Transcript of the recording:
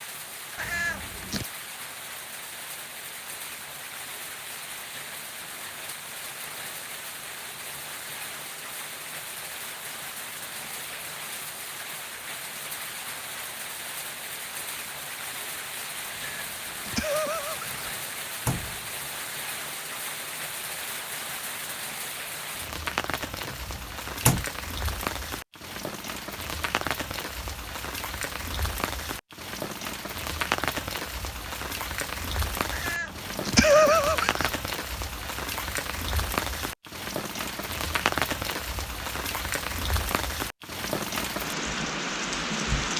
(no speech)